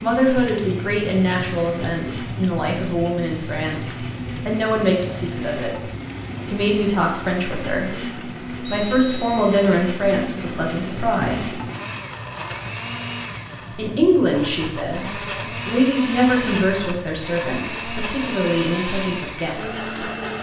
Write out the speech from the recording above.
Motherhood is the great and natural event in the life of a woman in France, and no one makes a secret of it. He made me talk French with her. My first formal dinner in France was a pleasant surprise. In England, she said, ladies never converse with their servants, particularly in the presence of guests.